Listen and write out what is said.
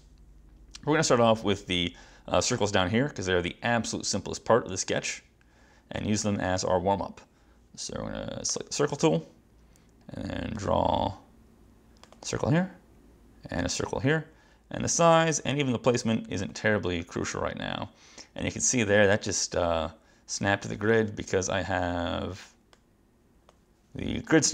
We're going to start off with the circles down here because they're the absolute simplest part of the sketch, and use them as our warm-up. So we're going to select the circle tool and then draw a circle here and a circle here. And the size and even the placement isn't terribly crucial right now. And you can see there that just snapped to the grid because I have the grid